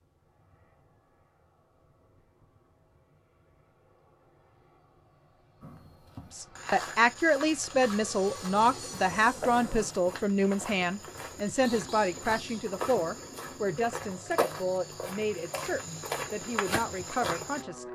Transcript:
The accurately sped missile knocked the half-drawn pistol from Newman's hand and sent his body crashing to the floor, where Destin's second bullet made it certain that he would not recover consciousness.